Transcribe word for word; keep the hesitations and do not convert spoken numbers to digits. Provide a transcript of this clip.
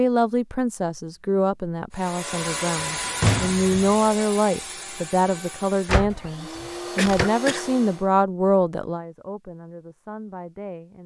Three lovely princesses grew up in that palace underground, and knew no other light but that of the colored lanterns, and had never seen the broad world that lies open under the sun by day and